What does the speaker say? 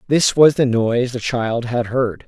This was the noise the child had heard.